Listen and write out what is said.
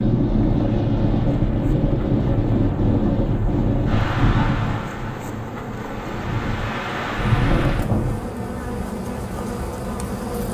(no speech)